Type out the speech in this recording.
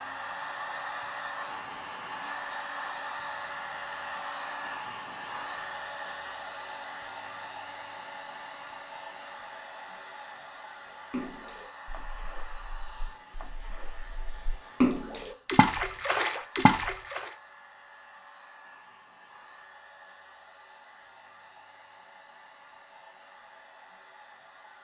(no speech)